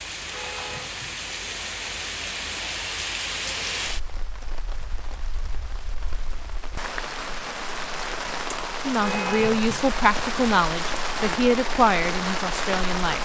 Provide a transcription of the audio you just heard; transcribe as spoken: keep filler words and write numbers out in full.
Amount of real useful practical knowledge that he had acquired in his Australian life.